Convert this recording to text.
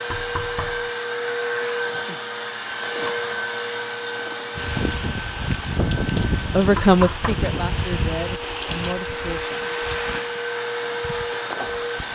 Overcome with secret laughter dread and mortification.